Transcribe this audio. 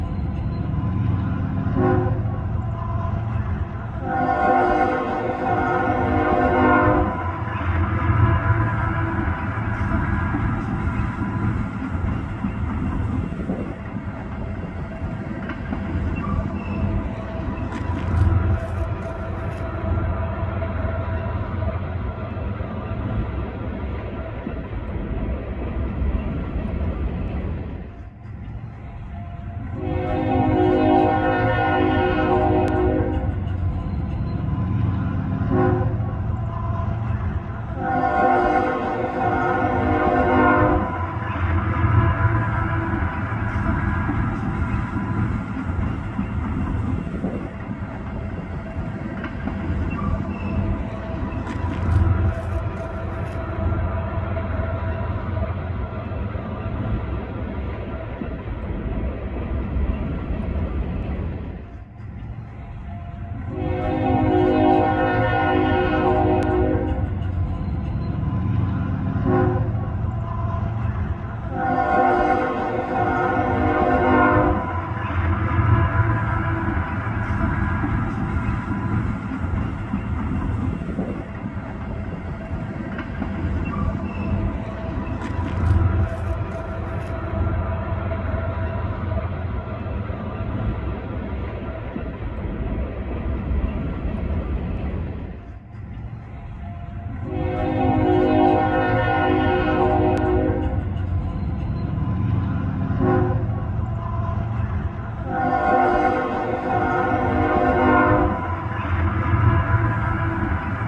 (no speech)